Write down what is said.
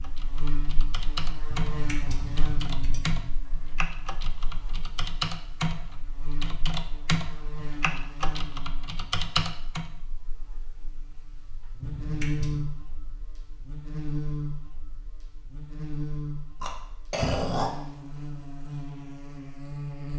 (no speech)